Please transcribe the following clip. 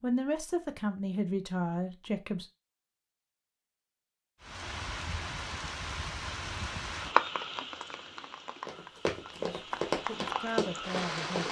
When the rest of the company had retired, Jacobs rather proud of him.